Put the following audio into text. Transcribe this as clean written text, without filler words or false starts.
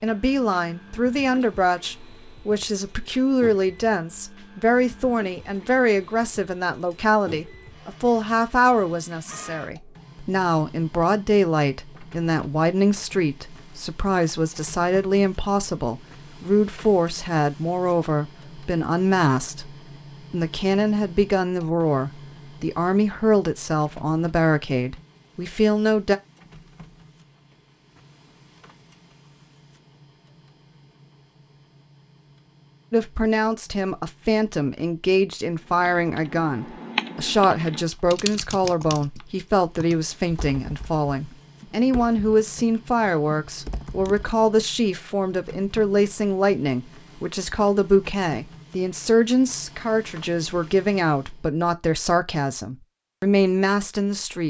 in a bee-line through the underbrush, which is peculiarly dense, very thorny, and very aggressive in that locality. A full half-hour was necessary. Now, in broad daylight, in that widening street, surprise was decidedly impossible. Rude force had, moreover, been unmasked, and the cannon had begun the roar. The army hurled itself on the barricade. We feel no doubt have pronounced him a phantom engaged in firing a gun. A shot had just broken his collarbone. He felt that he was fainting and falling. Anyone who has seen fireworks will recall the sheaf formed of interlacing lightning, which is called a bouquet. The insurgents' cartridges were giving out, but not their sarcasm. Remained massed in the street.